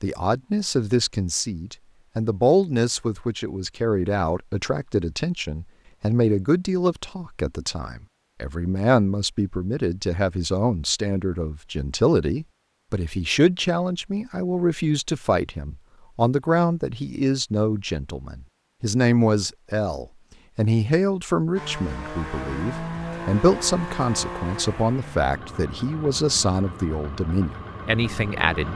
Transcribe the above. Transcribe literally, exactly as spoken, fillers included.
The oddness of this conceit and the boldness with which it was carried out attracted attention and made a good deal of talk at the time. Every man must be permitted to have his own standard of gentility, but if he should challenge me, I will refuse to fight him, on the ground that he is no gentleman. His name was L, and he hailed from Richmond, we believe, and built some consequence upon the fact that he was a son of the Old Dominion. Anything added